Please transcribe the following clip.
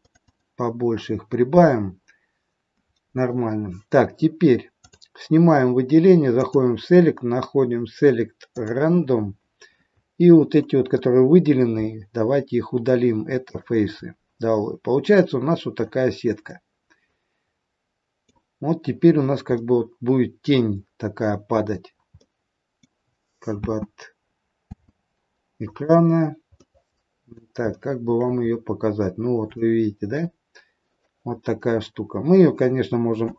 побольше их прибавим. Нормально. Так, теперь снимаем выделение, заходим в Select, находим Select Random. И вот эти вот, которые выделены, давайте их удалим. Это фейсы. Да, получается у нас вот такая сетка. Вот теперь у нас как бы вот будет тень такая падать. Как бы от экрана. Так, как бы вам ее показать? Ну вот вы видите, да? Вот такая штука. Мы ее, конечно, можем